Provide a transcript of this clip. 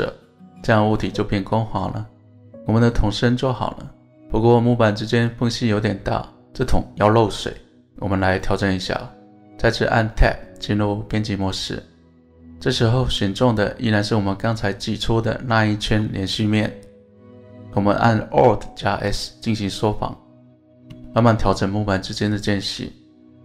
的，这样物体就变光滑了，我们的桶身就好了。不过木板之间缝隙有点大，这桶要漏水，我们来调整一下。再次按 Tab 进入编辑模式，这时候选中的依然是我们刚才挤出的那一圈连续面。我们按 Alt+S 进行缩放，慢慢调整木板之间的间隙。